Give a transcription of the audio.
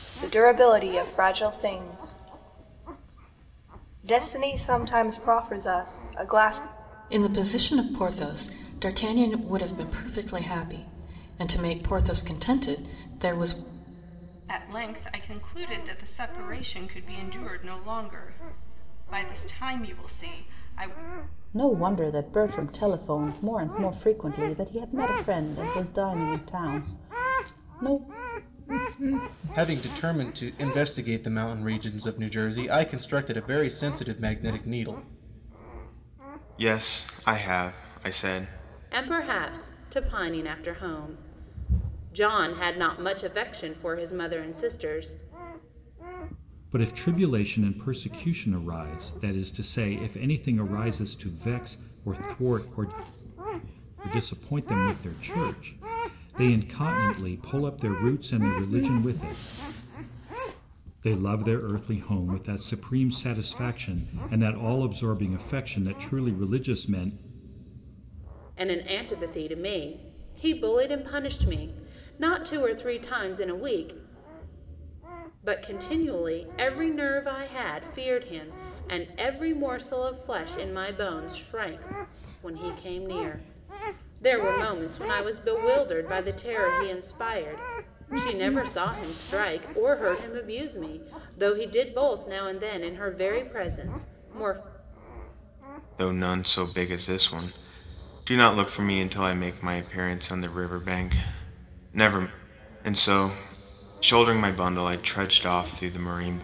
The durability of fragile things. Destiny sometimes proffers us a glass. In the position of Porthos, D'Artagnan would have been perfectly happy, and to make Porthos contented, there was... At length I concluded that the separation could be endured no longer. By this time, you will see, No wonder that Bertram telephoned more and more frequently that he had met a friend and was dining in town. Having determined to investigate the mountain regions of New Jersey, I constructed a very sensitive magnetic needle. Yes, I have, I said. And perhaps to pining after home. John had not much affection for his mother and sisters. But if tribulation and persecution arise, that is to say, if anything arises to vex or thwart or disappoint them with their church, they incontinently pull up their roots and their religion with it. They love their earthly home with that supreme satisfaction and that all-absorbing affection that truly religious men... And an antipathy to me. He bullied and punished me, not 2 or 3 times in a week, but continually. Every nerve I had feared him, and every morsel of flesh in my bones shrank when he came near. There were moments when I was bewildered by the terror he inspired. She never saw him strike or heard him abuse me, though he did both now and then in her very presence. Though none so big as this one. Do not look for me until I make my appearance on the river bank. Never. And so, shouldering my bundle, I trudged off through the marine